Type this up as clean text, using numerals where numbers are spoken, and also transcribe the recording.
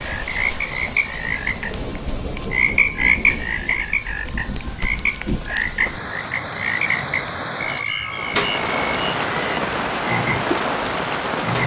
(no speech)